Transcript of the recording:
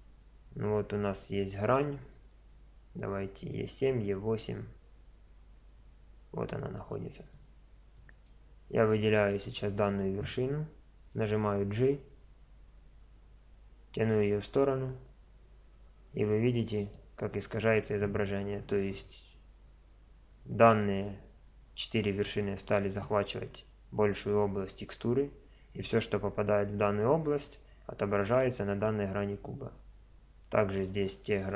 Ну вот у нас есть грань. Давайте E7, E8. Вот она находится. Я выделяю сейчас данную вершину. Нажимаю G. Тяну ее в сторону. И вы видите, как искажается изображение. То есть данные 4 вершины стали захватывать большую область текстуры. И все, что попадает в данную область, отображается на данной грани куба. Также здесь те